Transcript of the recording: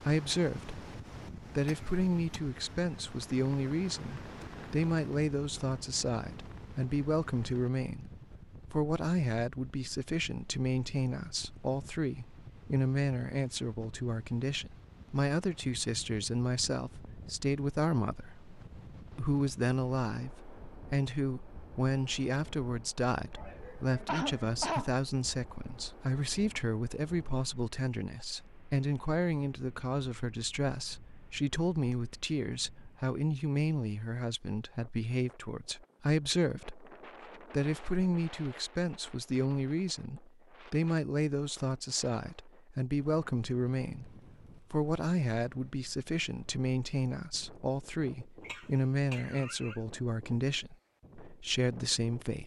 I observed that if putting me to expense was the only reason, they might lay those thoughts aside and be welcome to remain, for what I had would be sufficient to maintain us, all three, in a manner answerable to our condition. My other 2 sisters and myself stayed with our mother, who was then alive, and who, when she afterwards died, left each of us 1,000 sequins. I received her with every possible tenderness, and inquiring into the cause of her distress, she told me with tears how inhumanely her husband had behaved towards her. I observed that if putting me to expense was the only reason, they might lay those thoughts aside and be welcome to remain, for what I had would be sufficient to maintain us, all three, in a manner answerable to our condition, shared the same fate.